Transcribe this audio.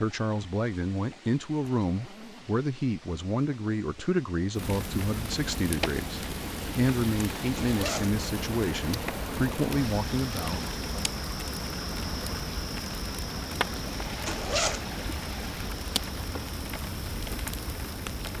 Sir Charles Blagden went into a room where the heat was 1 degree or 2 degrees above 260 degrees, and remained 8 minutes in this situation, frequently walking about.